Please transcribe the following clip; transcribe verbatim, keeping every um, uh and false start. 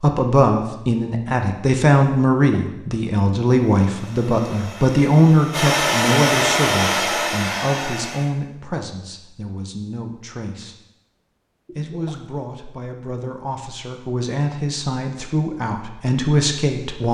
Up above, in an attic, they found Marie, the elderly wife of the butler. But the owner kept no other servants, and of his own presence there was no trace. It was brought by a brother officer who was at his side throughout, and who escaped while